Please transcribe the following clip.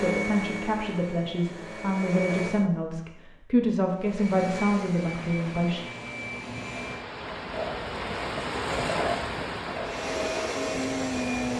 The French had captured the flèches and the village of Semenovsk. Kutuzov, guessing by the sounds of the battle and by